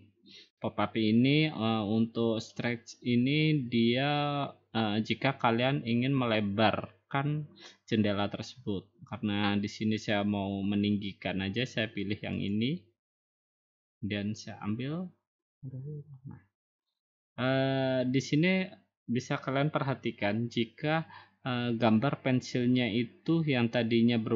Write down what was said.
Pop-up ini untuk stretch ini dia jika kalian ingin melebarkan jendela tersebut. Karena di sini saya mau meninggikan aja, saya pilih yang ini dan saya ambil. Di sini bisa kalian perhatikan jika gambar pensilnya itu yang tadinya